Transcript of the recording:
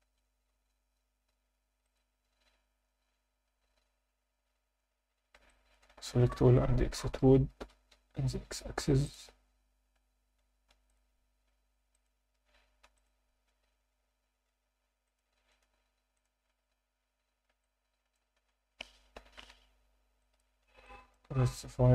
select all and extrude in the x-axis. Press 5.